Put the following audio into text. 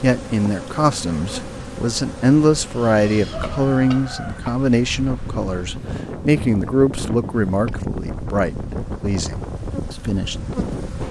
Yet in their costumes was an endless variety of colorings and combination of colors, making the groups look remarkably bright and pleasing. It's finished.